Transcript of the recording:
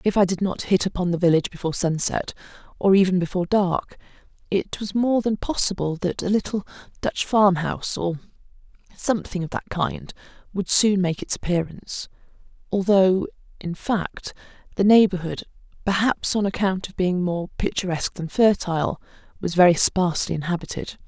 If I did not hit upon the village before sunset, or even before dark, it was more than possible that a little Dutch farmhouse, or something of that kind, would soon make its appearance, although, in fact, the neighbourhood, perhaps on account of being more picturesque than fertile, was very sparsely inhabited.